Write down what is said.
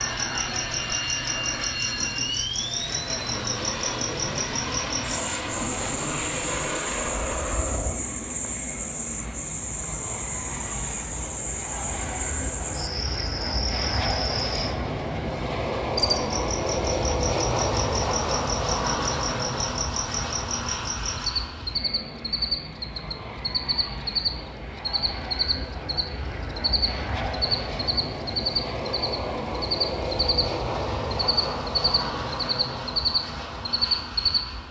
(no speech)